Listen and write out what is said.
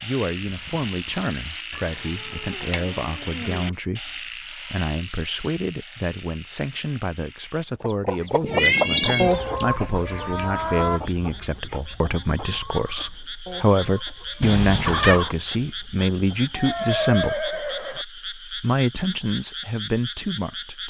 "You are uniformly charming," cried he, with an air of awkward gallantry, "and I am persuaded that when sanctioned by the express authority of both your excellent parents, my proposals will not fail of being acceptable. Part of my discourse, however, your natural delicacy may lead you to dissemble. My attentions have been too marked